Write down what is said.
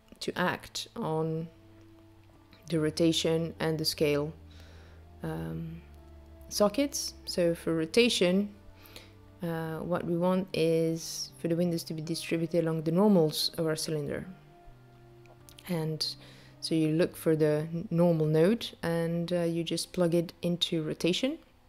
to act on the rotation and the scale sockets. So for rotation, what we want is for the windows to be distributed along the normals of our cylinder. And so you look for the normal node and you just plug it into rotation,